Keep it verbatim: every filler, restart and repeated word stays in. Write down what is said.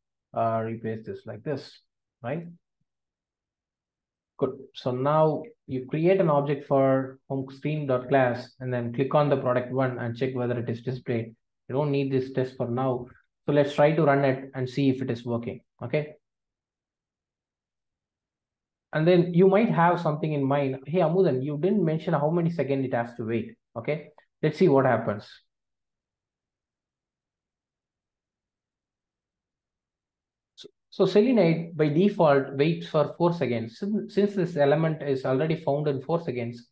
uh, replace this like this, right? Good. So now you create an object for home screen.class and then click on the product one and check whether it is displayed. You don't need this test for now. So let's try to run it and see if it is working. Okay. And then you might have something in mind. Hey, Amudan, you didn't mention how many seconds it has to wait. Okay. Let's see what happens. So Selenide by default waits for four seconds. Since this element is already found in four seconds,